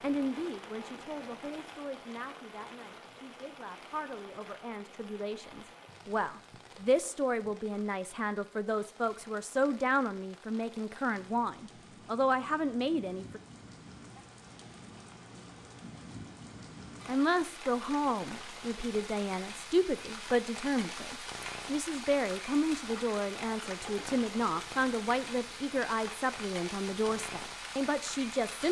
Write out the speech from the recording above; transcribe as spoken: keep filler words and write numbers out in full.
And indeed, when she told the whole story to Matthew that night, he did laugh heartily over Anne's tribulations. Well, this story will be a nice handle for those folks who are so down on me for making currant wine, although I haven't made any for... I must go home, repeated Diana, stupidly but determinedly. Missus Barry, coming to the door in answer to a timid knock, found a white-lipped, eager-eyed suppliant on the doorstep. But she just